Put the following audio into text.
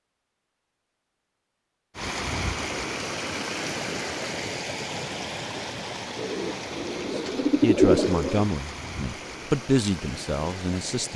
He addressed Montgomery, but busied themselves in assisting